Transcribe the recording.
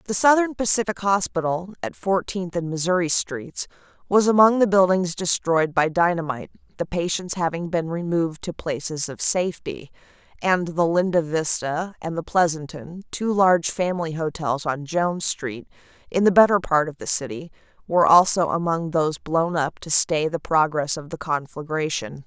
The Southern Pacific Hospital at 14th and Missouri Streets was among the buildings destroyed by dynamite, the patients having been removed to places of safety, and the Linda Vista and the Pleasanton, 2 large family hotels on Jones Street, in the better part of the city, were also among those blown up to stay the progress of the conflagration.